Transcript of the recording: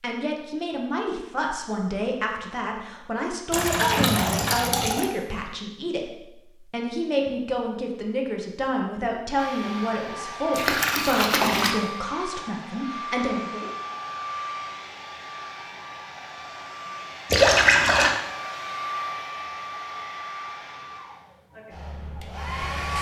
And yet he made a mighty fuss one day after that when I stole a watermelon out of the nigger patch and eat it. And he made me go and give the niggers a dime without telling them what it was for, so it didn't cost nothing, and then